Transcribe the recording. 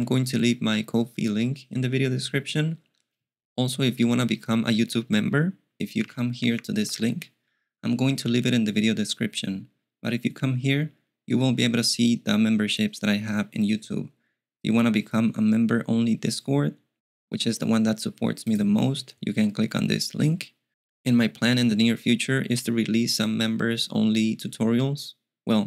I'm going to leave my Ko-fi link in the video description. Also, if you want to become a YouTube member, if you come here to this link, I'm going to leave it in the video description. But if you come here, you won't be able to see the memberships that I have in YouTube. If you want to become a member-only Discord, which is the one that supports me the most, you can click on this link. And my plan in the near future is to release some members-only tutorials. Well,